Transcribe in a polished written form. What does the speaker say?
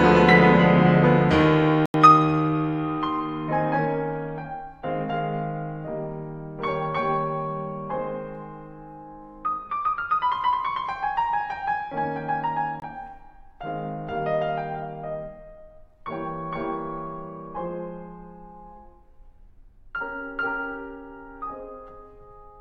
(no speech)